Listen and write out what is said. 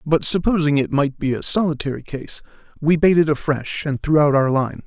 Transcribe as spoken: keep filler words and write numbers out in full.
But supposing it might be a solitary case, we baited afresh and threw out our line.